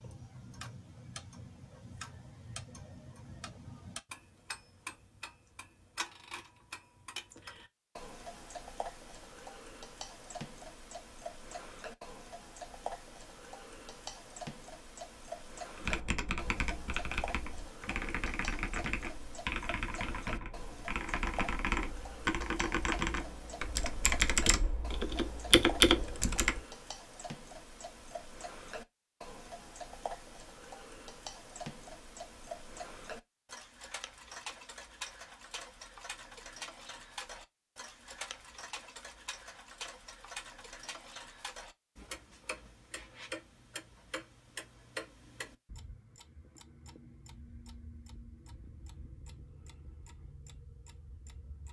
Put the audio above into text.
(no speech)